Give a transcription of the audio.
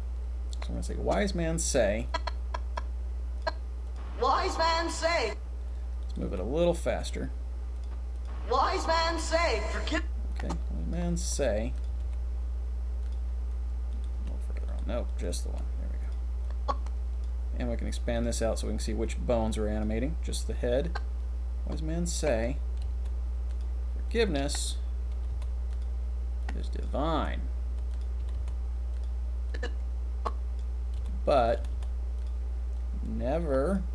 So I'm going to say, wise man say. Wise man say. Let's move it a little faster. Wise man say. Forget. Okay, wise man say. A little further on. Nope, just the one. There we go. And we can expand this out so we can see which bones we're animating. Just the head. Wise man say. Forgiveness is divine. But never